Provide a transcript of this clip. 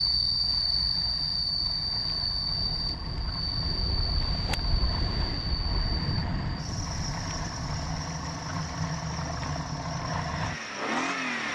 (no speech)